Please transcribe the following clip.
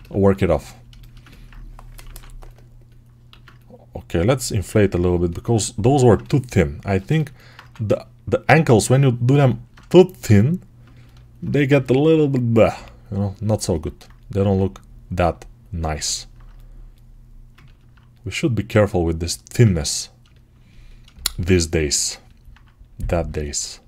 work it off. Okay, let's inflate a little bit because those were too thin. I think the ankles, when you do them too thin, they get a little bit, you know, not so good. They don't look that nice. We should be careful with this thinness these days. That days.